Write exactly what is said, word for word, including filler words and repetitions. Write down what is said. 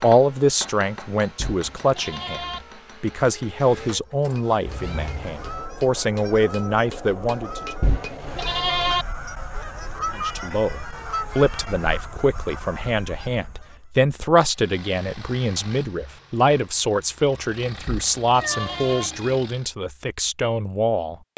All of this strength went to his clutching hand, because he held his own life in that hand, forcing away the knife that wanted to punched low, flipped the knife quickly from hand to hand, then thrust it again at Brien's midriff. Light of sorts filtered in through slots and holes drilled into the thick stone wall.